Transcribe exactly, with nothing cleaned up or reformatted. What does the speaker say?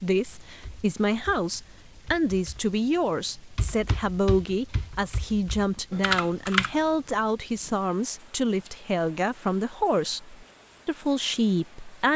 "This is my house, and this to be yours," said Havogi as he jumped down and held out his arms to lift Helga from the horse. "Wonderful sheep